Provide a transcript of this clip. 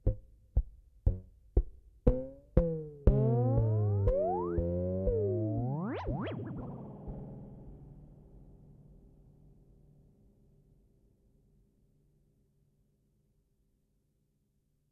(no speech)